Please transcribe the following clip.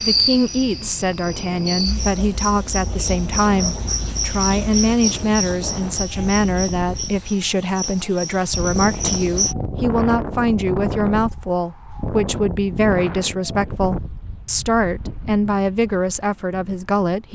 "The king eats," said D'Artagnan, "but he talks at the same time. Try and manage matters in such a manner that if he should happen to address a remark to you, he will not find you with your mouth full, which would be very disrespectful." Start, and by a vigorous effort of his gullet